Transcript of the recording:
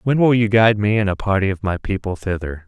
When will you guide me and a party of my people thither?